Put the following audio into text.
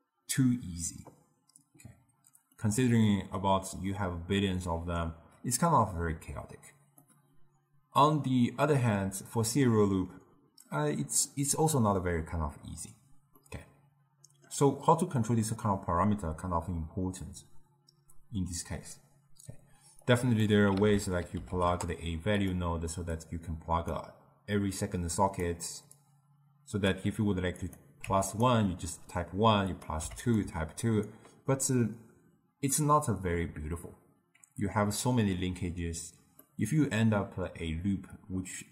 too easy. Okay. Considering about you have billions of them, it's kind of very chaotic. On the other hand, for serial loop, it's also not very kind of easy. Okay. So how to control this kind of parameter kind of important in this case. Okay. Definitely there are ways like you plug the A value node so that you can plug every second socket, so that if you would like to +1, you just type 1, you +2, type 2, but it's not very beautiful. You have so many linkages. If you end up a loop which